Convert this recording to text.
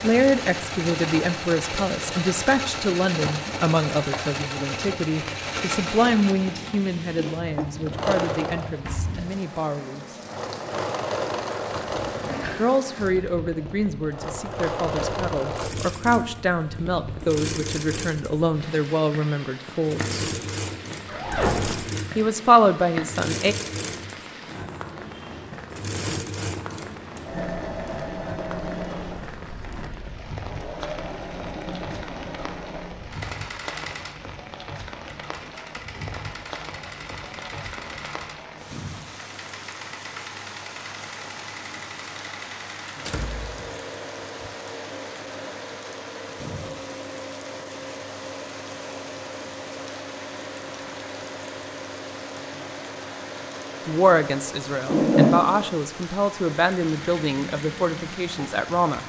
Layard excavated the emperor's palace and dispatched to London, among other treasures of antiquity, the sublime-winged human-headed lions which guarded the entrance, and many bas-reliefs. Girls hurried over the greensward to seek their father's cattle, or crouched down to milk those which had returned alone to their well-remembered folds. He was followed by his son war against Israel, and Baasha was compelled to abandon the building of the fortifications at Ramah.